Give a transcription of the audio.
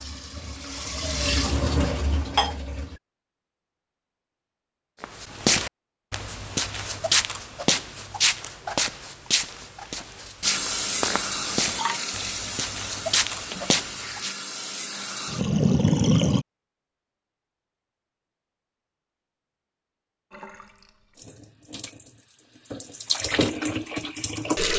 (no speech)